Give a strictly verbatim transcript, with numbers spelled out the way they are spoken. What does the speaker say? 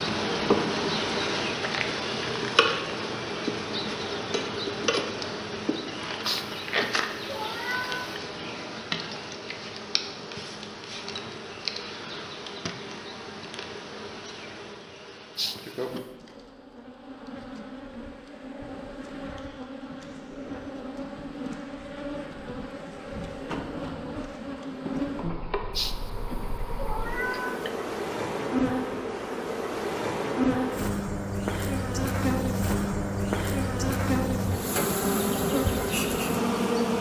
(no speech)